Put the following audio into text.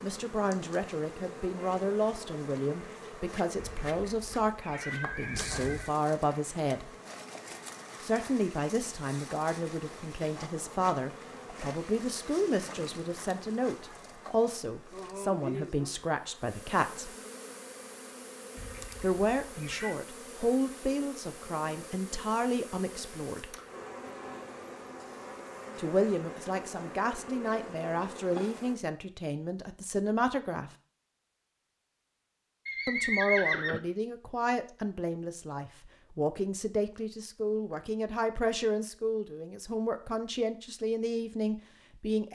Mr. Brown's rhetoric had been rather lost on William, because its pearls of sarcasm had been so far above his head. Certainly by this time the gardener would have complained to his father. Probably the schoolmistress would have sent a note. Also, someone had been scratched by the cat. There were, in short, whole fields of crime entirely unexplored. To William it was like some ghastly nightmare after an evening's entertainment at the cinematograph. From tomorrow onward, leading a quiet and blameless life, walking sedately to school, working at high pressure in school, doing his homework conscientiously in the evening, being